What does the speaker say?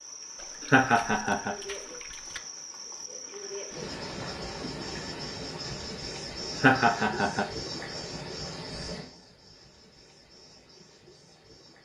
(no speech)